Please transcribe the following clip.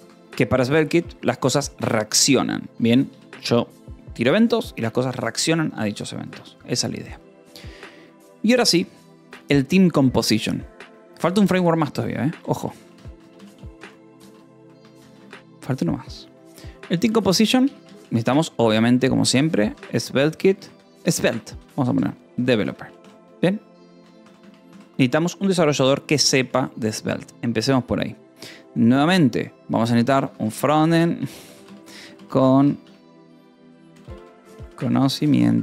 que para SvelteKit las cosas reaccionan. Bien, yo tiro eventos y las cosas reaccionan a dichos eventos. Esa es la idea. Y ahora sí, el Team Composition. Falta un framework más todavía, ¿eh? Ojo. Falta uno más. El Team Composition, necesitamos obviamente, como siempre, SvelteKit, Svelte, vamos a poner, Developer. Bien. Necesitamos un desarrollador que sepa de Svelte. Empecemos por ahí. Nuevamente, vamos a necesitar un frontend con conocimiento